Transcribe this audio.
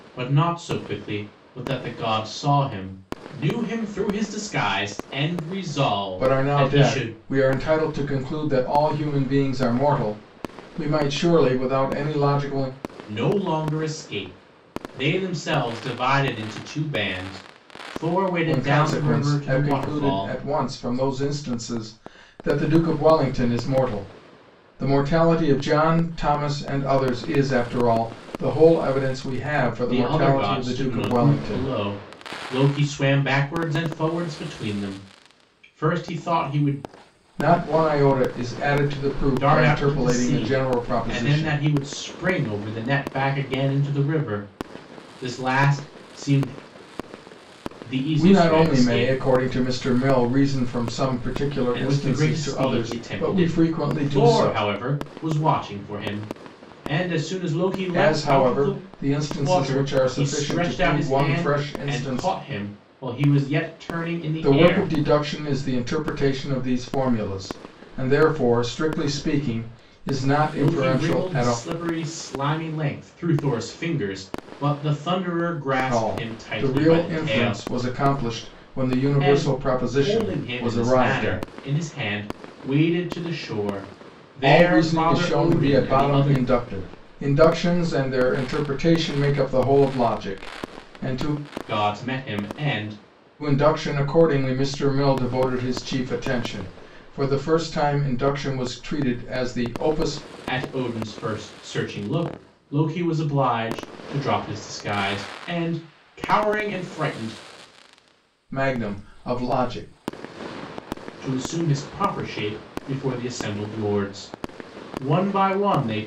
but not so quickly but that the god saw him, knew him through his disguise, and resolved but are now dead. We are entitled to conclude that all human beings are mortal. We might surely, without any logical... no longer escape. They themselves divided into 2 bands. Thor waded down the river to the waterfall. At once from those instances that the Duke of Wellington is mortal. The mortality of John, Thomas, and others is, after all, the whole evidence we have for the mortality of the Duke of Wellington. Below, Loki swam backwards and forwards between them. First he thought he would... not one iota is added to the proof by interpolating a general proposition. And then that he would spring over the net back again into the river. This last seemed the easiest. We not only may, according to Mr. Mill, reason from some particular instances to others, but we frequently do so. Thor, however, was watching for him. And as soon as Loki left the instances water, which are sufficient to prove one fresh instance and caught him while he was yet turning in the air. The work of deduction is the interpretation of these formulas, and therefore, strictly speaking, is not inferential at all. Slippery, slimy length through Thor's fingers, but the Thunderer grasped him tightly. The real inference was accomplished when the universal proposition was arrived at. In his hand, waded to the shore. All reasoning is shown to be at bottom inductive. Inductions and their interpretation make up the whole of logic. And to gods met him, and to induction accordingly Mr. Mill devoted his chief attention. For the first time induction was treated as the opus. At Odin's first searching look, Loki was obliged to drop his disguise, and, cowering and frightened, magnum of logic, to assume his proper shape before the assembled lords. One by one they